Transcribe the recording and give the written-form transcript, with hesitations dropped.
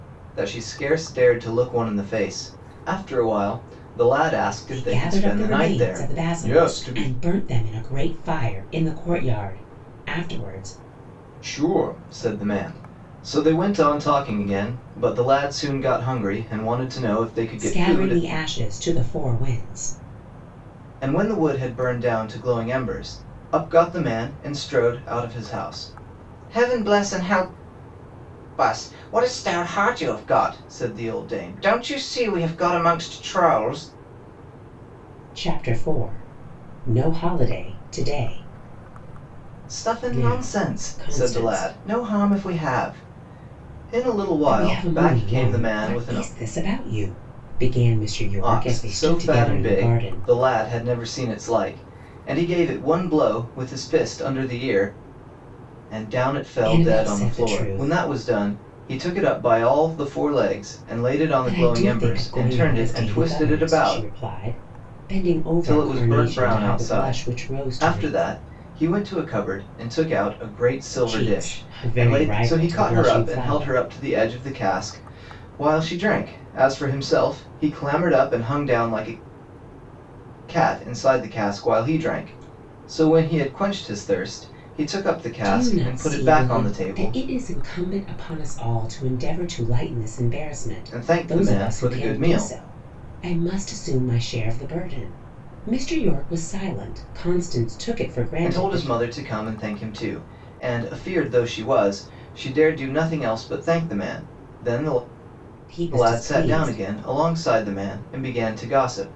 that she scarce dared to look one in the face. After a while, the lad asked if they could spend the night there. At the basilisk and burnt them in a great fire in the courtyard. Afterwards... Sure, said the man. So they went on talking again, but the lad soon got hungry and wanted to know if they could get food. Scattering the ashes to the four winds. And when the wood had burned down to glowing embers, up got the man and strode out of his house. Heaven bless and help us! What a stout heart you have got, said the old dame. Don't you see we have got amongst trolls? Chapter 4. No holiday today. Stuff and nonsense, said the lad. No harm if we have. In a little while, back came the man with an... What is this about you? Began Mr. York as they stood together in the garden. The lad had never seen its like, and he gave it one blow with his fist under the ear, and down it fell dead on the floor. When that was done, he took it up by all the four legs and laid it on the glowing embers, and turned it and twisted it about, bending over till it was burnt brown outside. After that, he went to a cupboard and took out a great silver dish, and so he caught her up and held her up to the edge of the cask while she drank. As for himself, he clambered up and hung down like a cat inside the cask while he drank. So when he had quenched his thirst, he took up the cask and put it back on the table. It is incumbent upon us all to endeavor to lighten this embarrassment, and thank the man for the good meal. I must assume my share of the burden. Mr. York was silent. Constance took it for granted. And told his mother to come and thank him too. And, afeard though she was, she dared do nothing else but thank the man. Then the lad sat down again alongside the man and began to gossip.